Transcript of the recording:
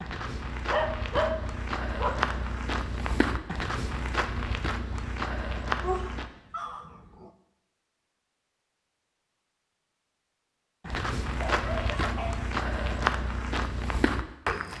(no speech)